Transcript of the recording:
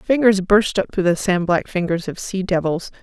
Fingers burst up through the sand-black fingers of sea devils,